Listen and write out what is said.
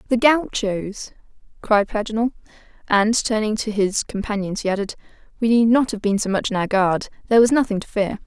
"The Gauchos!" cried Paganel, and, turning to his companions, he added, "We need not have been so much on our guard. There was nothing to fear."